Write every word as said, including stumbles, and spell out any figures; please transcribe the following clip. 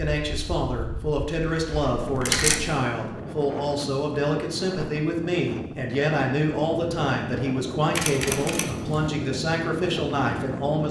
An anxious father, full of tenderest love for his sick child, full also of delicate sympathy with me, and yet I knew all the time that he was quite capable of plunging the sacrificial knife in almost